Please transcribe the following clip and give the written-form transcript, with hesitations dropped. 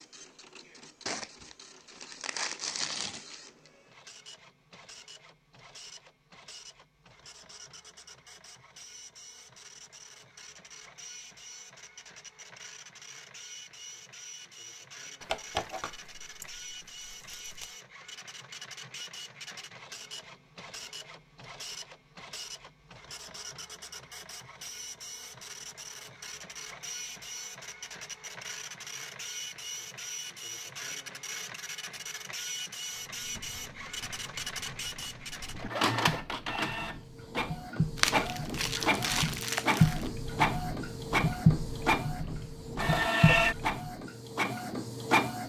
(no speech)